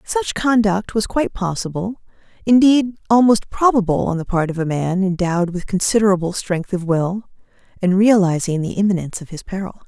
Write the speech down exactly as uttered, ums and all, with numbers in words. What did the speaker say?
Such conduct was quite possible, indeed almost probable on the part of a man endowed with considerable strength of will, and realizing the imminence of his peril.